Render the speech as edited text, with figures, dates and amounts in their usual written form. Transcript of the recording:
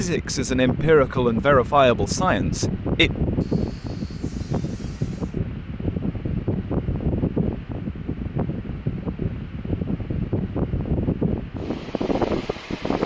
Physics is an empirical and verifiable science.